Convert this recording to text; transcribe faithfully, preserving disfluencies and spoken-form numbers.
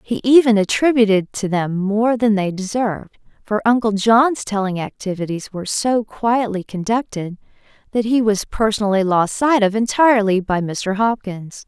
He even attributed to them more than they deserved, for Uncle John's telling activities were so quietly conducted that he was personally lost sight of entirely by Mister Hopkins.